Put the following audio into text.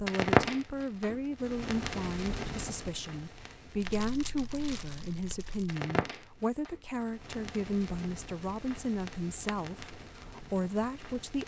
though of a temper very little inclined to suspicion, began to waver in his opinion whether the character given by Mr. Robinson of himself, or that which the